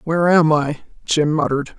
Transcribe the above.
"Where am I?" Jim muttered.